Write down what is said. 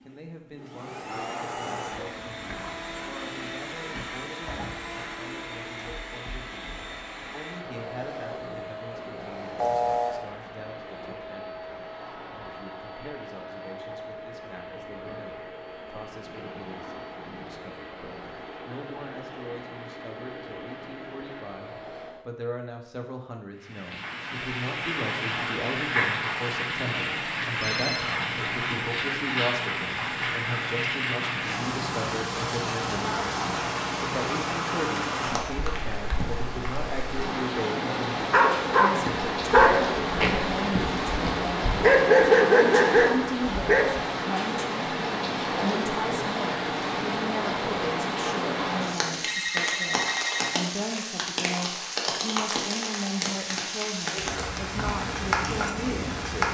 Can they have been bumped out because of health concerns, or are they rather reportedly used as signs to represent only game? Only game had adapted the heavens containing stars down to the top magnitude, and if we compare these observations with this map as they were known, the process would appear as if a new discovery. No more asteroids were discovered until 1845, but there are now several hundreds known. It would not be likely to be out again before September, and by that time it could be hopelessly lost again and have just as much to be rediscovered as it had been originally. But by 1830 it became apparent that it could not accurately obey even this. Yes, Victor. Today, all we need to know is how to empty what might and entice what, but we never could get too sure how we managed to stay put. And then we said to Bill, if he must bring the men here and kill him, if not, he will kill you too.